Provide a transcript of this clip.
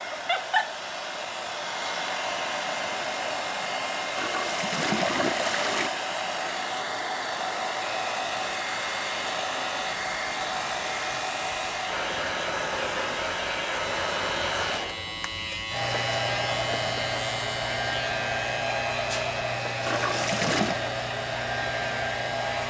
(no speech)